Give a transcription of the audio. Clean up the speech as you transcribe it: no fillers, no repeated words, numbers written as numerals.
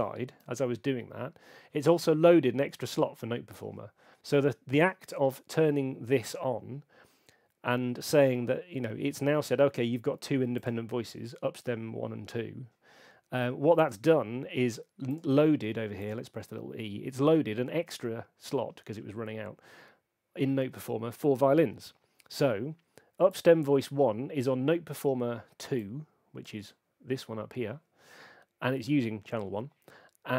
side as I was doing that, it's also loaded an extra slot for Note Performer. So the act of turning this on and saying that, you know, it's now said, okay, you've got 2 independent voices, upstem 1 and 2. What that's done is loaded over here, let's press the little E, it's loaded an extra slot, because it was running out, in Note Performer for violins. So, upstem voice 1 is on Note Performer 2, which is this one up here, and it's using channel 1.